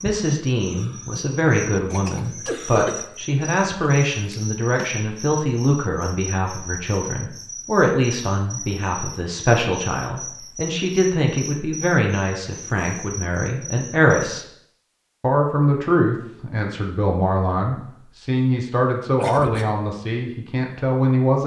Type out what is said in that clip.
Mrs. Dean was a very good woman, but she had aspirations in the direction of filthy lucre on behalf of her children, or at least on behalf of this special child, and she did think it would be very nice if Frank would marry an heiress. "Far from the truth," answered Bill Marline. "Seeing he started so early on the sea, he can't tell when he was